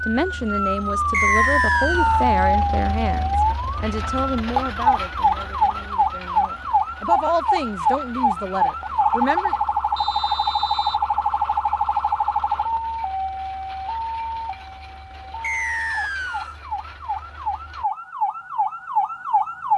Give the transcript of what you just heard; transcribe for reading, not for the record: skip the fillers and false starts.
To mention the name was to deliver the whole affair into their hands, and to tell them more about it than they would need of their own. Above all things, don't lose the letter. Remember...